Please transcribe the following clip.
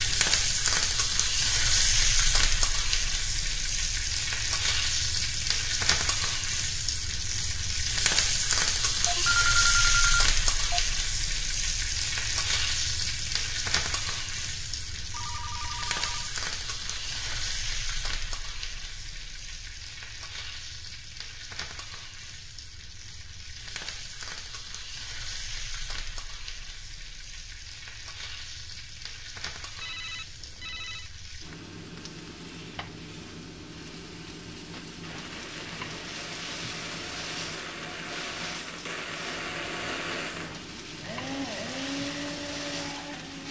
(no speech)